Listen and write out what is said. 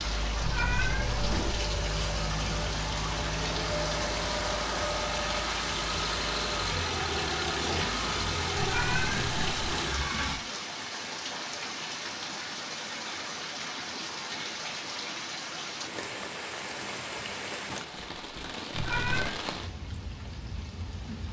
(no speech)